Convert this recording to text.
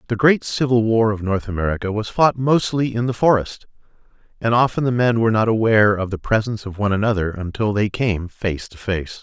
The Great Civil War of North America was fought mostly in the forest, and often the men were not aware of the presence of one another until they came face to face.